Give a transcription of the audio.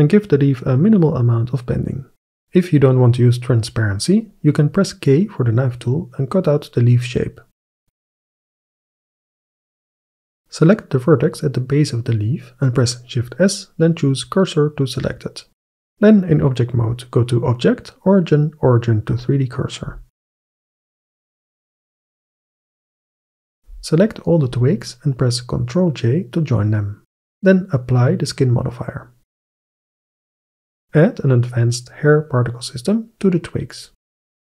and give the leaf a minimal amount of bending. If you don't want to use transparency, you can press K for the knife tool and cut out the leaf shape. Select the vertex at the base of the leaf and press Shift S, then choose Cursor to select it. Then in Object Mode, go to Object, Origin, Origin to 3D Cursor. Select all the twigs and press Ctrl J to join them. Then apply the skin modifier. Add an advanced hair particle system to the twigs.